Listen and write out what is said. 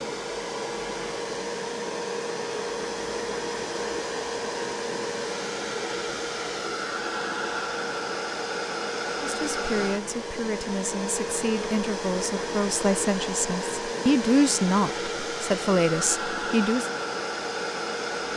Periods of Puritanism succeed intervals of gross licentiousness. He does not, said Philetus. He does